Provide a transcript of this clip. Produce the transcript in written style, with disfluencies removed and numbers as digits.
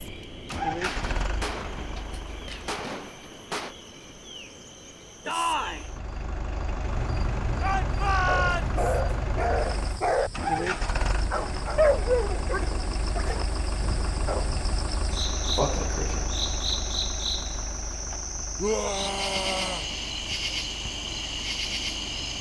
Die! Fuck that cricket.